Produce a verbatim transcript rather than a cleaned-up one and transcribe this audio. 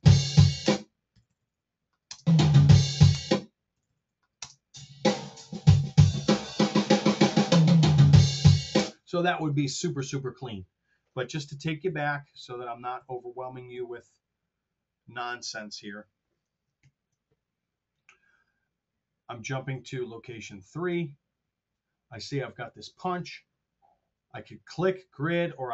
So that would be super, super clean. But just to take you back so that I'm not overwhelming you with nonsense here, I'm jumping to location three. I see I've got this punch. I could click grid, or